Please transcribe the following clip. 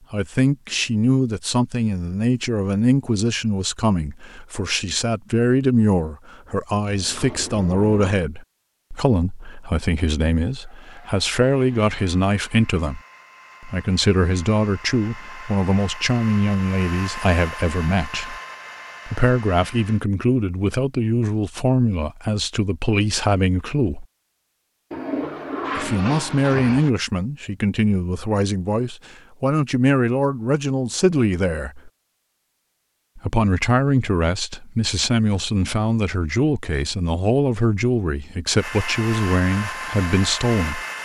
I think she knew that something in the nature of an inquisition was coming, for she sat very demure, her eyes fixed on the road ahead. Cullen, I think his name is, has fairly got his knife into them. I consider his daughter, too, one of the most charming young ladies I have ever met. The paragraph even concluded without the usual formula as to the police having a clue. If you must marry an Englishman, she continued with rising voice, why don't you marry Lord Reginald Sidley there? Upon retiring to rest, Mrs. Samuelson found that her jewel case and the whole of her jewellery, except what she was wearing, had been stolen.